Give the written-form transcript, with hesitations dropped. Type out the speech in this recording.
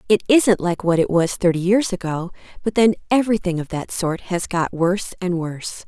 It isn't like what it was 30 years ago, but then everything of that sort has got worse and worse.